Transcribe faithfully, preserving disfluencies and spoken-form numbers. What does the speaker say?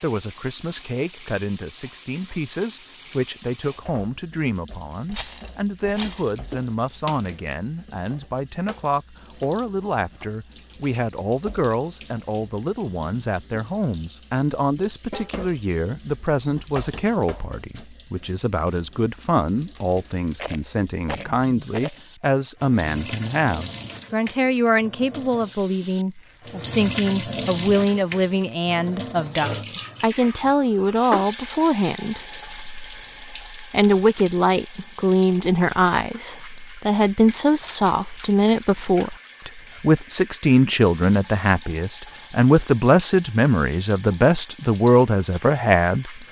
There was a Christmas cake cut into sixteen pieces, which they took home to dream upon, and then hoods and muffs on again, and by ten o'clock, or a little after, we had all the girls and all the little ones at their homes. And on this particular year, the present was a carol party, which is about as good fun, all things consenting kindly, as a man can have. Grantaire, you are incapable of believing, of thinking, of willing, of living, and of dying. I can tell you it all beforehand. And a wicked light gleamed in her eyes that had been so soft a minute before. With sixteen children at the happiest, and with the blessed memories of the best the world has ever had,